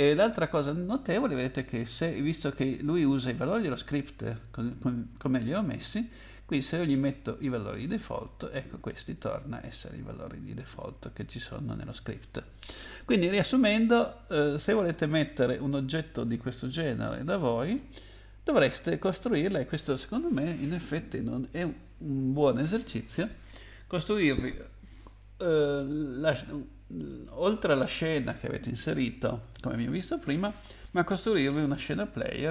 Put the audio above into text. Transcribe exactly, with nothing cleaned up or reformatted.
E l'altra cosa notevole, vedete che se, visto che lui usa i valori dello script come li ho messi, qui se io gli metto i valori di default, ecco questi torna a essere i valori di default che ci sono nello script. Quindi riassumendo, eh, se volete mettere un oggetto di questo genere da voi, dovreste costruirla, e questo secondo me in effetti non è un, un buon esercizio, costruirvi eh, la, oltre alla scena che avete inserito come abbiamo visto prima, ma costruirvi una scena player